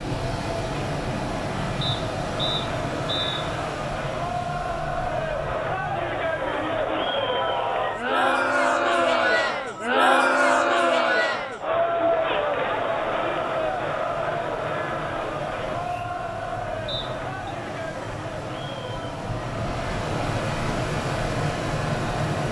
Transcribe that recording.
(no speech)